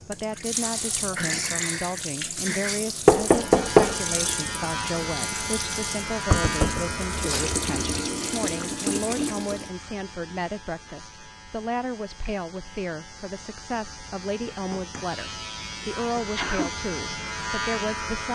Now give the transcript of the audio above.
but that did not deter him from indulging in various endless speculations about Joe Webb, which the simple villagers listened to with attention. This morning, when Lord Elmwood and Sandford met at breakfast, the latter was pale with fear for the success of Lady Elmwood's letter. The Earl was pale too, but there was besides